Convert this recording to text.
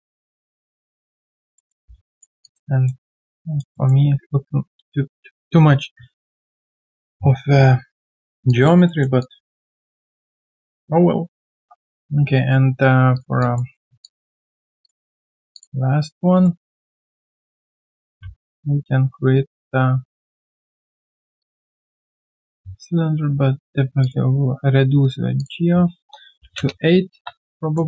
And for me it looked too much of geometry, but oh well. Okay, and for last one, we can create a cylinder, but definitely I will reduce the geo to 8 probably.